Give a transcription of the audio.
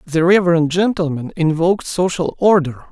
The reverend gentleman invoked social order.